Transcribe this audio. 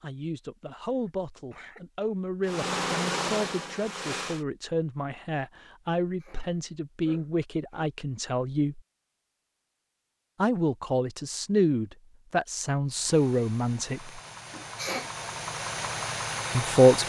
I used up the whole bottle, and oh Marilla, when I saw the dreadful colour it turned my hair, I repented of being wicked, I can tell you. I will call it a snood. That sounds so romantic. I thought,